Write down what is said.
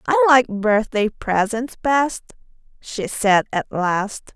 "I like birthday presents best," she said at last.